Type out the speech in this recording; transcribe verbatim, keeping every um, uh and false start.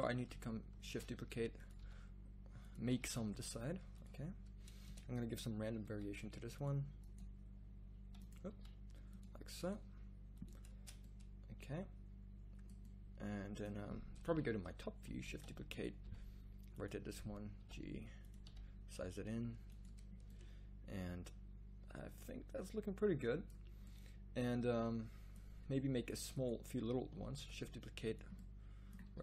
I need to come shift duplicate, make some this side. Okay, I'm gonna give some random variation to this one. Oop, like so. Okay, and then um, probably go to my top view, shift duplicate, right at this one, G, size it in, and I think that's looking pretty good. And um, maybe make a small few little ones, shift duplicate,